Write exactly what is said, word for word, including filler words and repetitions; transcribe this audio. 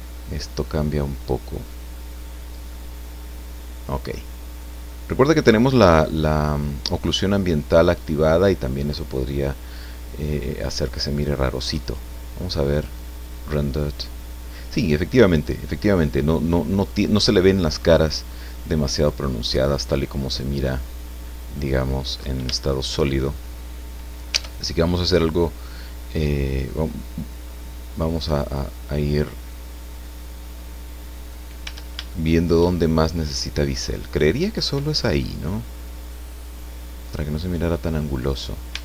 esto cambia un poco. Ok. Recuerda que tenemos la, la oclusión ambiental activada y también eso podría eh, hacer que se mire rarosito. Vamos a ver. Rendered. Sí, efectivamente, efectivamente. No, no, no, no se le ven las caras demasiado pronunciadas tal y como se mira, digamos, en estado sólido. Así que vamos a hacer algo. Eh, vamos a, a, a ir viendo dónde más necesita bisel. Creería que solo es ahí, ¿no? Para que no se mirara tan anguloso.